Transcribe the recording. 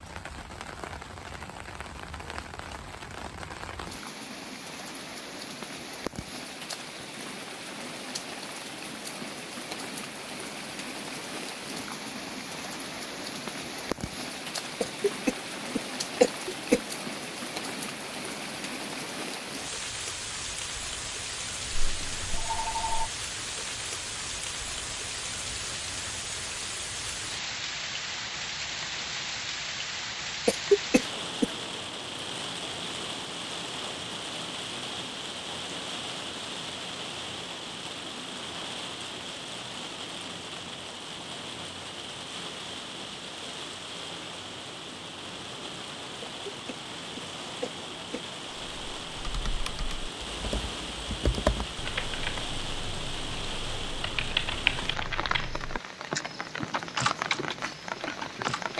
(no speech)